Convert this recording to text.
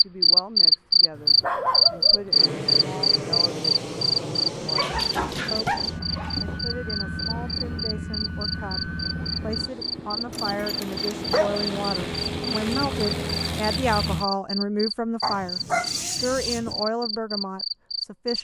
to be well mixed together and put it in a small put it in a small tin basin or cup. Place it on the fire in a dish of boiling water. When melted, add the alcohol and remove from the fire. Stir in oil of bergamot sufficient